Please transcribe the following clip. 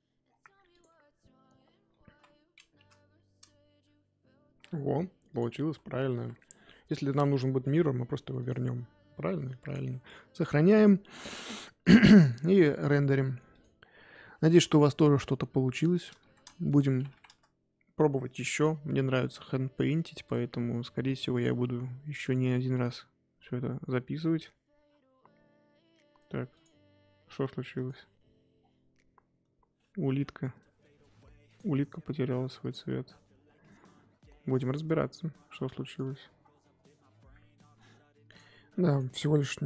Во, получилось, правильно. Если нам нужен будет mirror, мы просто его вернем. Правильно? Правильно. Сохраняем и рендерим. Надеюсь, что у вас тоже что-то получилось. Будем пробовать еще. Мне нравится хэндпейнтить, поэтому, скорее всего, я буду еще не один раз все это записывать. Так, что случилось? Улитка. Улитка потеряла свой цвет. Будем разбираться, что случилось. Да, всего лишь